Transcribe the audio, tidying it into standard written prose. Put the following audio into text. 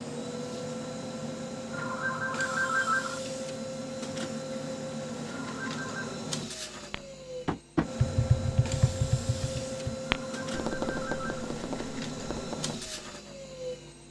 (no speech)